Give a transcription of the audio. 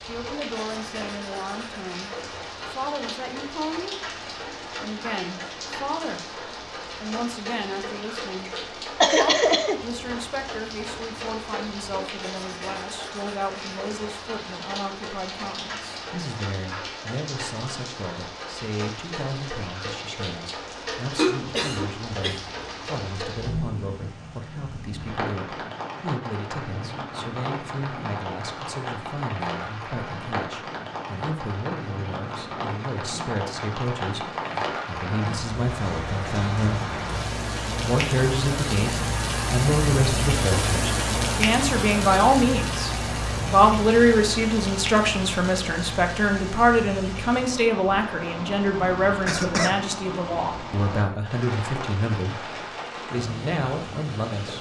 She opened the door and said in an alarmed tone, "Father, is that you calling me?" And again, "Father!" And once again, after listening, Mr. Inspector hastily fortifying himself with another glass, rolled out with a noiseless foot and an unoccupied countenance. "Mrs. Barry, I never saw such weather. Say 2,000 pounds as she stands. Absolutely immersion in life. Father must have been a pawnbroker, or how could these people do it? You, Lady Tippins, surveying through an eyeglass, considered a fine man and quite unfinished. And if her wording remarks, in words spare as he approaches, I believe this is my fellow, confound her. More carriages at the gate, and really the rest of the carriage." The answer being by all means. Bob Glittery received his instructions from Mr. Inspector and departed in a becoming state of alacrity engendered by reverence for the majesty of the law. We're about 150 in number. It is now among us.